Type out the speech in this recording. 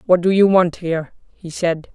"What do you want here?" he said.